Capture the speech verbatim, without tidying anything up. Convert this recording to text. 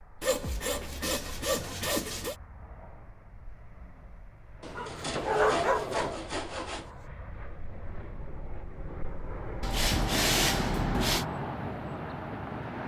(no speech)